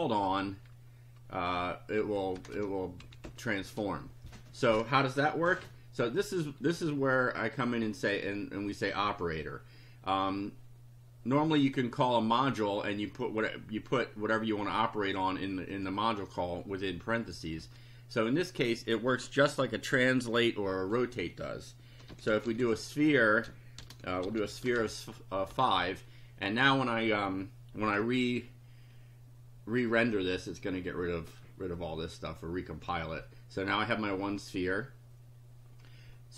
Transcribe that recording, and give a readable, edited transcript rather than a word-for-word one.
on, it will transform. So how does that work? So this is where I come in and say, and we say operator. Normally you can call a module and you put whatever you want to operate on in the module call within parentheses. So in this case, it works just like a translate or a rotate does. So if we do a sphere, we'll do a sphere of 5, and now when I re-render this, it's going to get rid of all this stuff or recompile it. So now I have my one sphere.